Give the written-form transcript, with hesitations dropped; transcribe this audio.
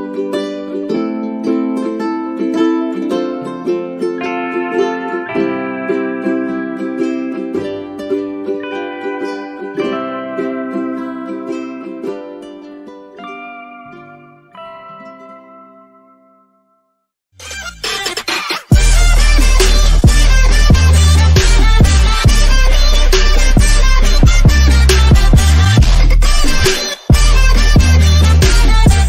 (no speech)